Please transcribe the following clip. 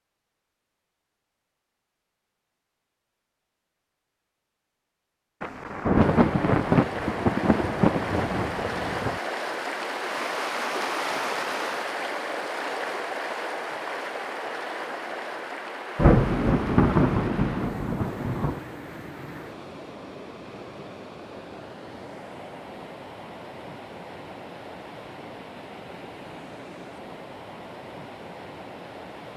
(no speech)